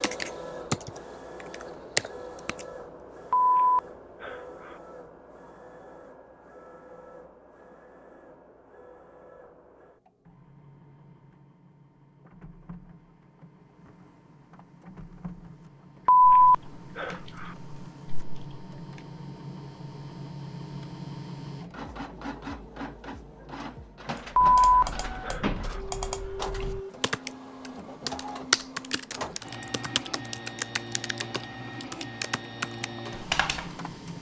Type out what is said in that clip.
(no speech)